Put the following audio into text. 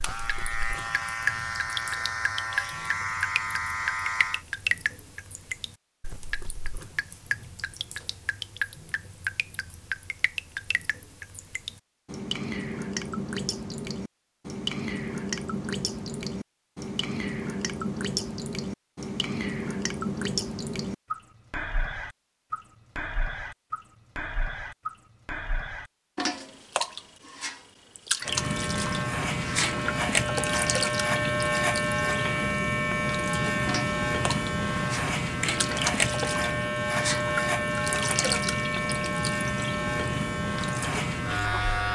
(no speech)